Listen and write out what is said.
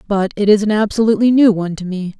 but it is an absolutely new one to me.